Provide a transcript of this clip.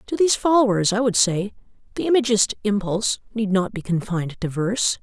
To these followers, I would say, the Imagist impulse need not be confined to verse.